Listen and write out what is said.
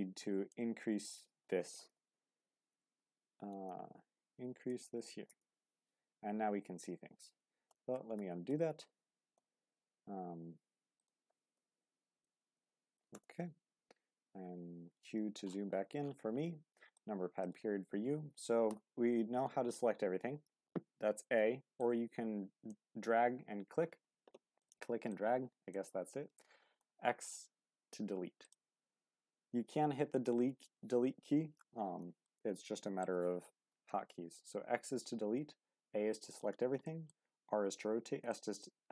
to increase this here, and now we can see things. So let me undo that. Okay, and Q to zoom back in for me, number pad period for you. So we know how to select everything. That's A, or you can drag and click and drag, I guess that's it. X to delete. You can hit the delete key, it's just a matter of hotkeys. So X is to delete, A is to select everything, R is to rotate, S